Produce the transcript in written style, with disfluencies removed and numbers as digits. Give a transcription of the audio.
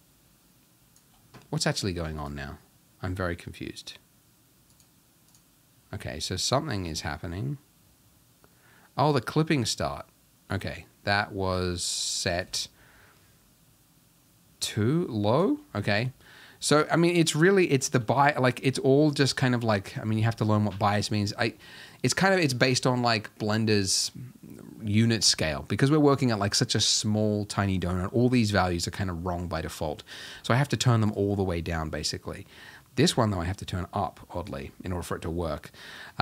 What's actually going on now? I'm very confused. Okay, so something is happening. Oh, the clipping start. Okay, that was set too low. Okay. So, I mean, it's the bias, like, it's all just kind of like, I mean, you have to learn what bias means. It's based on like Blender's unit scale, because we're working at like such a small, tiny donut. All these values are kind of wrong by default. So I have to turn them all the way down, basically. This one, though, I have to turn up, oddly, in order for it to work.